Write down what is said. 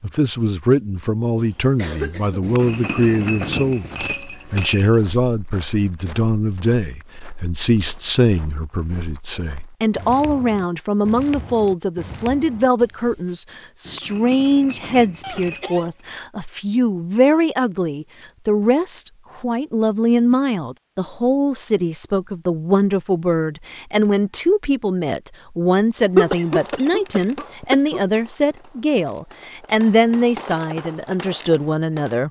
But this was written from all eternity by the will of the Creator of souls. And Scheherazade perceived the dawn of day, and ceased saying her permitted say. And all around, from among the folds of the splendid velvet curtains, strange heads peered forth, a few very ugly, the rest quite lovely and mild. The whole city spoke of the wonderful bird, and when two people met, one said nothing but Nightin, and the other said Gale, and then they sighed and understood one another.